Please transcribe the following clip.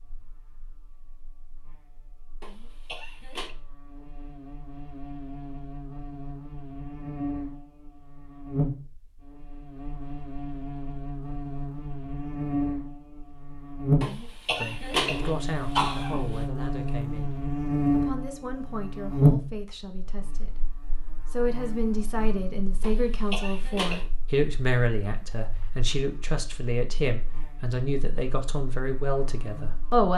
Upon this one point your whole faith shall be tested. So it has been decided in the Sacred Council of Four. He looked merrily at her, and she looked trustfully at him, and I knew that they got on very well together. Oh,